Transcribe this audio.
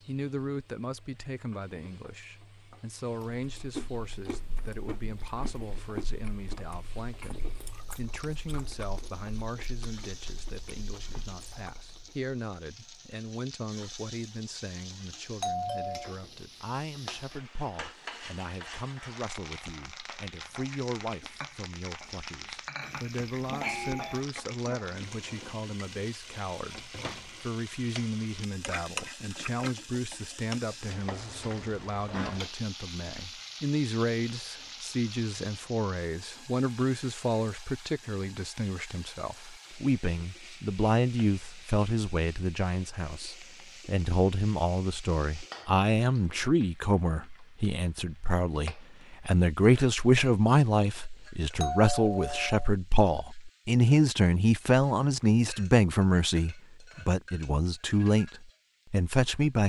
He knew the route that must be taken by the English, and so arranged his forces that it would be impossible for his enemies to outflank him, entrenching himself behind marshes and ditches that the English could not pass. Pierre nodded, and went on with what he had been saying when the children had interrupted. I am Shepherd Paul, and I have come to wrestle with you, and to free your wife from your clutches. But de Villatte sent Bruce a letter in which he called him a base coward for refusing to meet him in battle, and challenged Bruce to stand up to him as a soldier at Loudon on the 10th of May. In these raids, sieges, and forays, one of Bruce's followers particularly distinguished himself. Weeping, the blind youth felt his way to the giant's house, and told him all the story. I am Tree Comber, he answered proudly, and the greatest wish of my life is to wrestle with Shepherd Paul. In his turn he fell on his knees to beg for mercy, but it was too late. And fetch me back